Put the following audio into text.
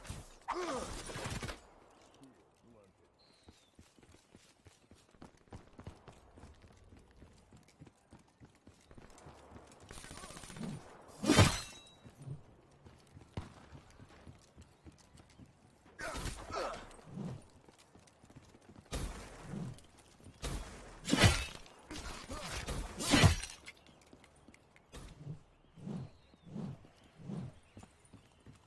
(no speech)